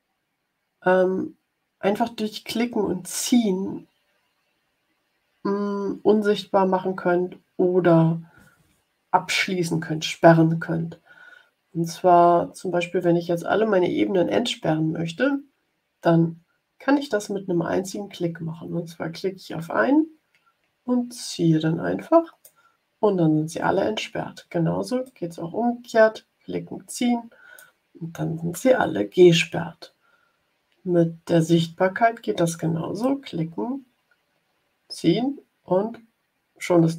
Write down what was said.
einfach durch Klicken und Ziehen unsichtbar machen könnt oder abschließen könnt, sperren könnt. Und zwar zum Beispiel, wenn ich jetzt alle meine Ebenen entsperren möchte, dann kann ich das mit einem einzigen Klick machen. Und zwar klicke ich auf einen und ziehe dann einfach und dann sind sie alle entsperrt. Genauso geht es auch umgekehrt, klicken, ziehen und dann sind sie alle gesperrt. Mit der Sichtbarkeit geht das genauso, klicken, ziehen und schon ist